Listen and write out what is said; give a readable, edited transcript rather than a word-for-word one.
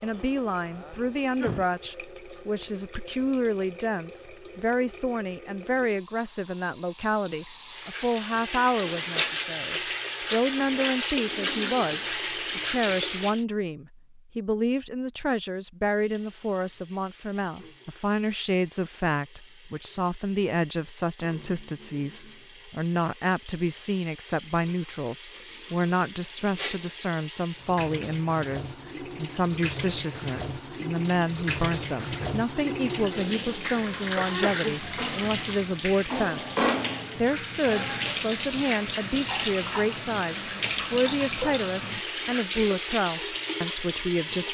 in a beeline through the underbrush, which is peculiarly dense, very thorny, and very aggressive in that locality. A full half-hour was necessary. Road mender and thief as he was, he cherished one dream. He believed in the treasures buried in the forest of Montfermeil. The finer shades of fact, which soften the edge of such antitheses, are not apt to be seen except by neutrals, who are not distressed to discern some folly in martyrs, and some judiciousness in the men who burnt them. Nothing equals a heap of stones in longevity, unless it is a board fence. There stood, close at hand, a beech tree of great size, worthy of Tityrus and of Boulatruelle, which we have just